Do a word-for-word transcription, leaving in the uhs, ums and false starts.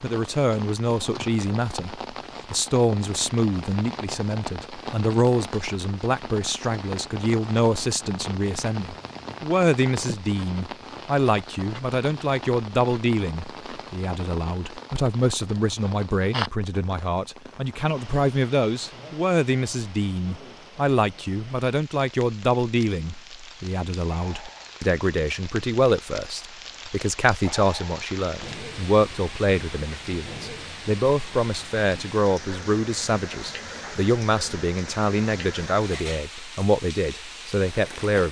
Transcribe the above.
But the return was no such easy matter. The stones were smooth and neatly cemented, and the rose bushes and blackberry stragglers could yield no assistance in reascending. "Worthy Missus Dean, I like you, but I don't like your double-dealing," he added aloud. "But I've most of them written on my brain and printed in my heart, and you cannot deprive me of those." "Worthy Missus Dean, I like you, but I don't like your double-dealing," he added aloud. Degradation pretty well at first, because Cathy taught him what she learned, and worked or played with him in the fields. They both promised fair to grow up as rude as savages, the young master being entirely negligent how they behaved, and what they did, so they kept clear of